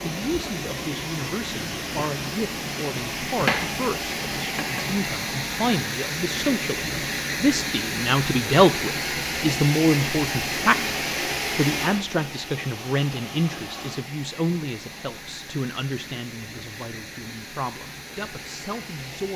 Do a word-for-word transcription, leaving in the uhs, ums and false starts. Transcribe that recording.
The uses of this university are a gift forming part, first, of the student's income, and finally, of the social income. This theme, now to be dealt with, is the more important practical, for the abstract discussion of rent and interest is of use only as it helps to an understanding of this vital human problem. But self-absorbed